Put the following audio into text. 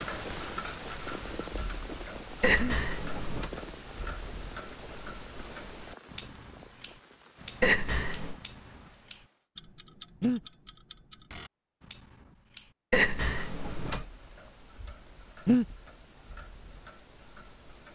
(no speech)